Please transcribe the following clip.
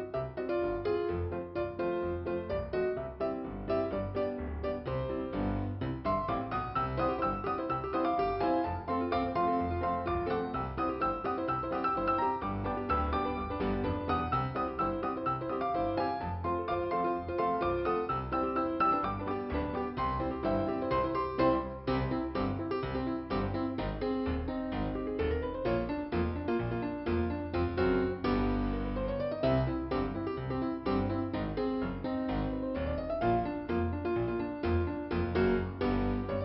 (no speech)